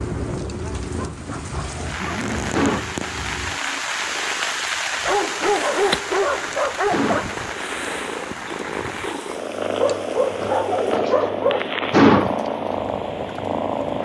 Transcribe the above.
(no speech)